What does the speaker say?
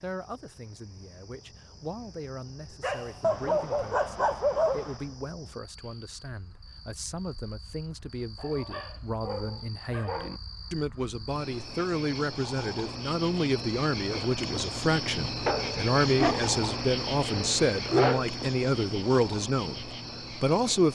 There are other things in the air which, while they are unnecessary for breathing purposes, it will be well for us to understand, as some of them are things to be avoided rather than inhaled. The regiment was a body thoroughly representative not only of the Army, of which it was a fraction, an army, as has been often said, unlike any other the world has known, but also of